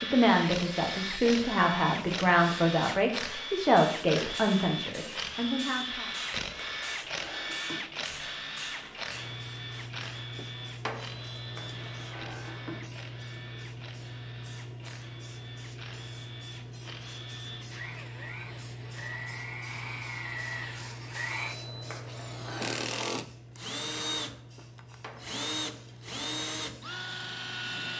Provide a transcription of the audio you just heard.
But the man bit his lip, as soon to have had the ground for his outbreak, he shall escape uncensured. And when half past...